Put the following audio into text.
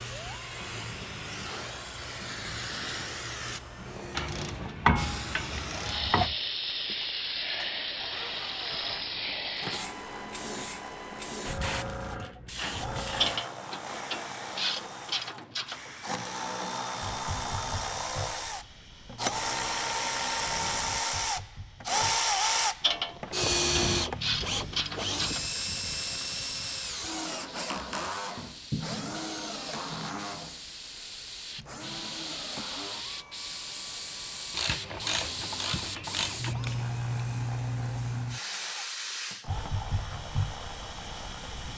(no speech)